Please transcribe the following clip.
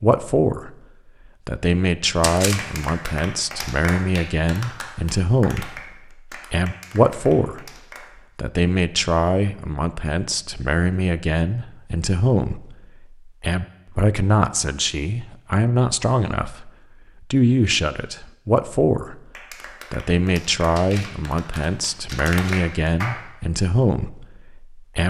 What for? That they may try in month hence to marry me again, and to whom? And what for? That they may try a month hence to marry me again, and to whom? But I cannot, said she. I am not strong enough. Do you shut it. What for? That they may try a month hence to marry me again, and to whom?